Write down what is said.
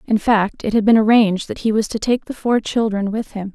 In fact, it had been arranged that he was to take the 4 children with him.